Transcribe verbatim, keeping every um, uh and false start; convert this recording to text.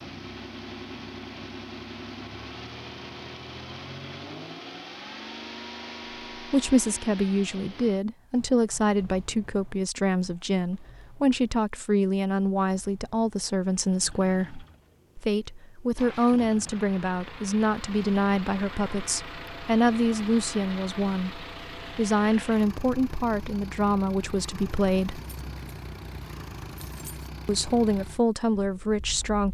Which Missus Kebby usually did, until excited by two copious drams of gin, when she talked freely and unwisely to all the servants in the square. Fate, with her own ends to bring about, is not to be denied by her puppets, and of these Lucien was one, designed for an important part in the drama which was to be played. He was holding a full tumbler of rich, strong